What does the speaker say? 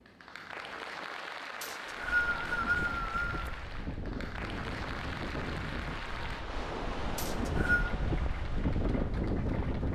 (no speech)